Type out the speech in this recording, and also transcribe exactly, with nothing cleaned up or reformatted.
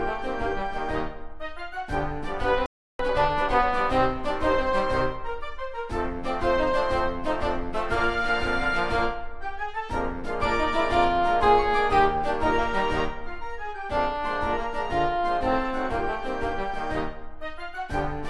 (no speech)